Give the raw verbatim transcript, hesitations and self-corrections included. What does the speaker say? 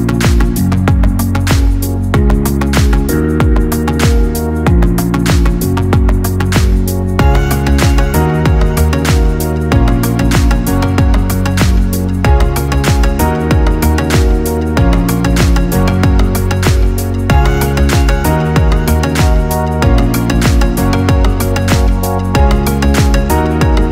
(no speech)